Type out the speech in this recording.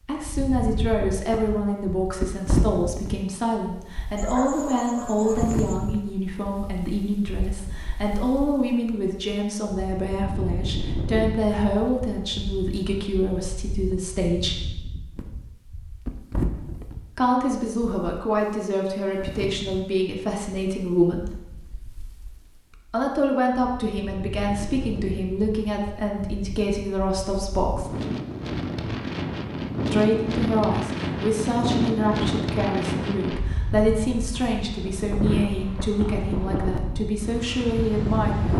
As soon as it rose, everyone in the boxes and stalls became silent, and all the men, old and young, in uniform and evening dress, and all the women with gems on their bare flesh, turned their whole attention with eager curiosity to the stage. Countess Bezúkhova quite deserved her reputation of being a fascinating woman. Anatole went up to him and began speaking to him, looking at and indicating the Rostov's box. Straight into her eyes, with such an enraptured, caressing look, that it seemed strange to be so near him, to look at him like that, to be so sure he admired her,